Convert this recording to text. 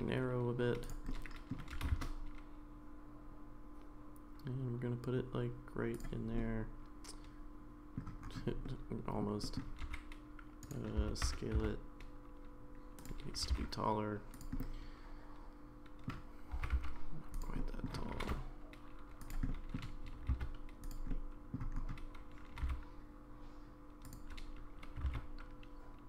narrow a bit. And we're gonna put it like right in there. Almost. Scale it. It needs to be taller. Not quite that tall.